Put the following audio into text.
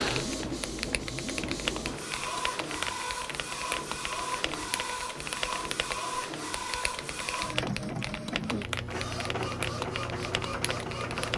(no speech)